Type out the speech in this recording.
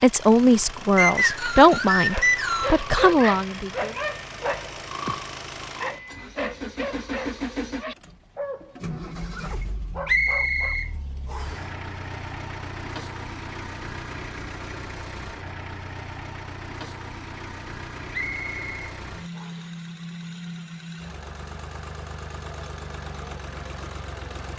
It's only squirrels. Don't mind. But come along and be good.